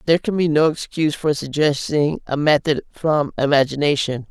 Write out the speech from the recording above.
There can be no excuse for suggesting a method from imagination.